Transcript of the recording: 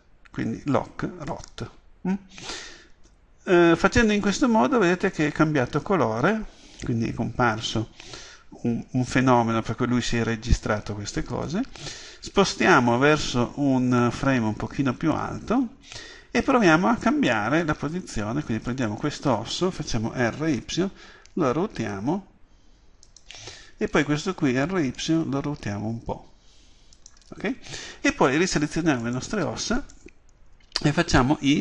quindi lock, rot. Facendo in questo modo vedete che è cambiato colore, quindi è comparso un fenomeno per cui lui si è registrato queste cose. Spostiamo verso un frame un pochino più alto e proviamo a cambiare la posizione, quindi prendiamo questo osso, facciamo RY, lo ruotiamo e poi questo qui RY lo ruotiamo un po', ok? E poi riselezioniamo le nostre ossa e facciamo I